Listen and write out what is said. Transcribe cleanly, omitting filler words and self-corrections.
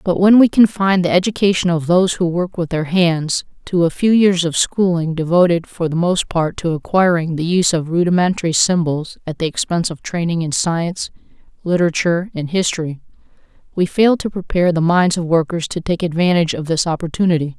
But when we confine the education of those who work with their hands to a few years of schooling devoted for the most part to acquiring the use of rudimentary symbols at the expense of training in science, literature, and history, we fail to prepare the minds of workers to take advantage of this opportunity.